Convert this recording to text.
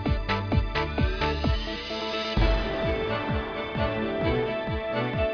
(no speech)